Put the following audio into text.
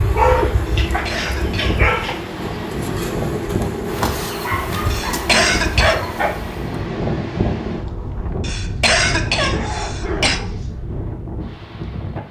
(no speech)